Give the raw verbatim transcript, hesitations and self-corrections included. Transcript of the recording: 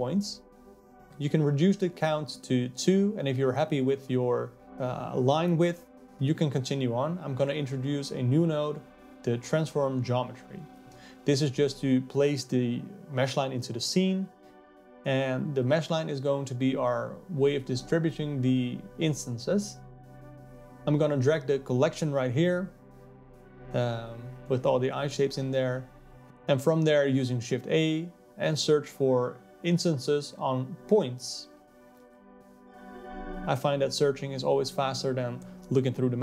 points. You can reduce the count to two, and if you're happy with your uh, line width, you can continue on. I'm going to introduce a new node, the transform geometry. This is just to place the mesh line into the scene, and the mesh line is going to be our way of distributing the instances. I'm going to drag the collection right here um, with all the eye shapes in there, and from there using Shift A and search for instances on points. I find that searching is always faster than looking through the